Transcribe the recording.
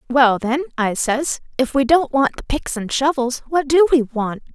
"Well then," I says, "if we don't want the picks and shovels, what do we want?"